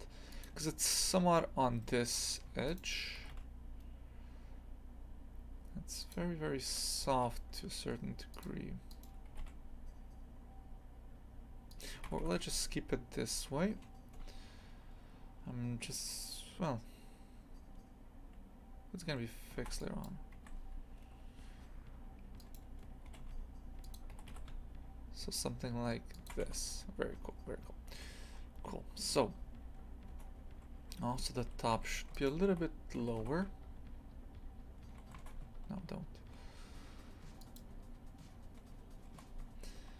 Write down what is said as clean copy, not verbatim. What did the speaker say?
because it's somewhat on this edge. It's very, very soft to a certain degree. Or let's just keep it this way. I'm just, well, it's gonna be fixed later on. So something like this. Very cool, very cool. Cool. So also the top should be a little bit lower. No, don't.